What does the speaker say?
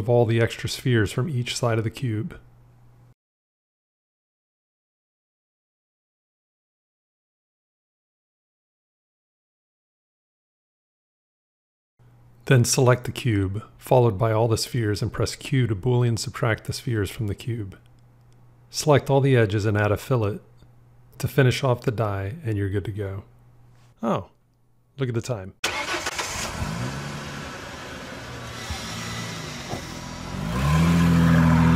of all the extra spheres from each side of the cube. Then select the cube, followed by all the spheres, and press Q to Boolean subtract the spheres from the cube. Select all the edges and add a fillet to finish off the die, and you're good to go. Oh, look at the time.